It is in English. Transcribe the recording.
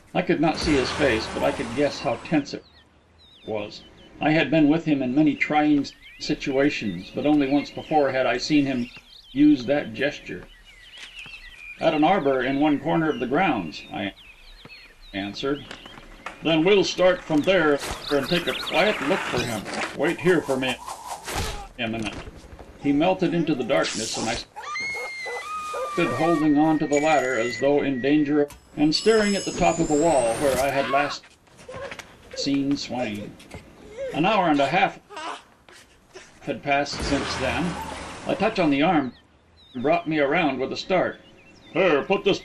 I could not see his face, but I could guess how tense it was. I had been with him in many trying situations, but only once before had I seen him use that gesture. "At an arbour in one corner of the grounds," I answered. "Then we'll start from there and take a quiet look for him. Wait here for me a minute." He melted into the darkness, and I stood holding on to the ladder as though in danger and staring at the top of the wall where I had last seen Swain. An hour and a half had passed since then. A touch on the arm brought me around with a start. "Here, put this